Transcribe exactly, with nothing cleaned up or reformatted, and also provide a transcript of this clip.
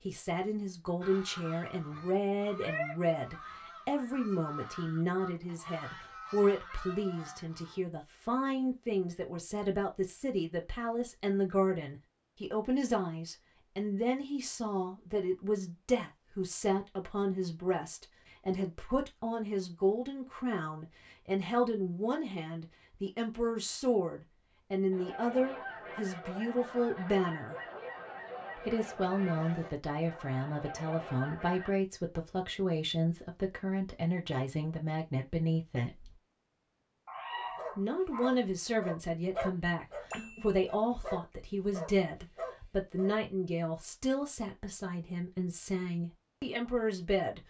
He sat in his golden chair and read and read. Every moment he nodded his head, for it pleased him to hear the fine things that were said about the city, the palace, and the garden. He opened his eyes, and then he saw that it was Death who sat upon his breast, and had put on his golden crown, and held in one hand the Emperor's sword, and in the other his beautiful banner. It is well known that the diaphragm of a telephone vibrates with the fluctuations of the current energizing the magnet beneath it. Not one of his servants had yet come back, for they all thought that he was dead, but the nightingale still sat beside him and sang. The Emperor's bed